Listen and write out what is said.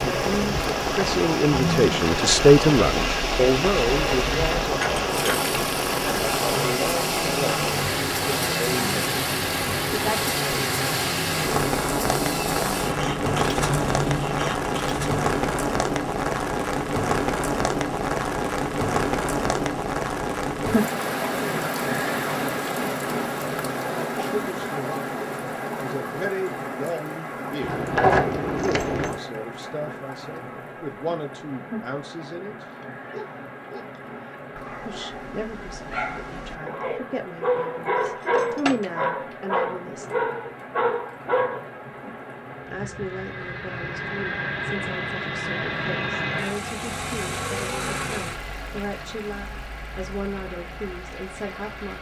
Pressing invitation to stay to lunch, although very long view. Sort of stuff, I say, with 1 or 2 ounces in it. Hush, never do something that you try. Forget my favorites. Tell me now, and I will listen. Ask me lightly of what I was dreaming, since I had such a sordid face, and I took it too, that it was a friend, whereat she laughed, as one rather pleased, and said half mockingly,